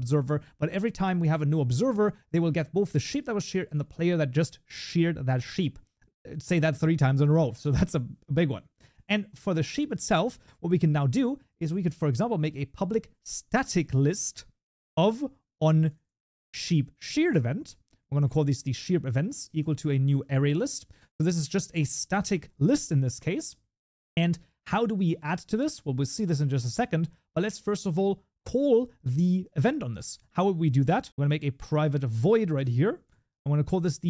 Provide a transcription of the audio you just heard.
observer, but every time we have a new observer, they will get both the sheep that was sheared and the player that just sheared that sheep. Say that 3 times in a row, so that's a big one. And for the sheep itself, what we can now do is we could, for example, make a public static list of on sheep sheared event. We're going to call these the shear events equal to a new array list. So this is just a static list in this case. And how do we add to this? Well, we'll see this in just a second, but let's first of all call the event on this. How would we do that? We're going to make a private void right here. I'm going to call this the